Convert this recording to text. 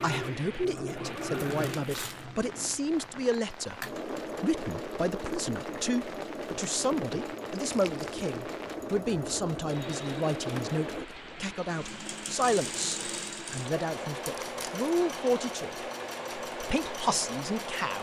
"I haven't opened it yet," said the White Rabbit, "but it seems to be a letter written by the prisoner to somebody." At this moment the king, who had been for some time busily writing in his notebook, cackled out, "Silence," and read out from his book, "Rule 42. Paint hussies and cows